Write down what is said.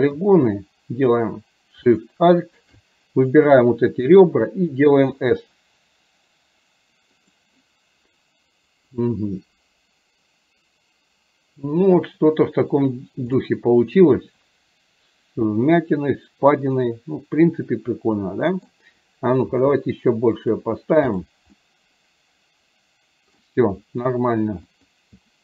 полигоны, делаем Shift-Alt, выбираем вот эти ребра и делаем S. Угу. Ну вот что-то в таком духе получилось. С вмятиной, с впадиной. Ну, в принципе, прикольно, да? А ну-ка, давайте еще больше поставим. Все, нормально.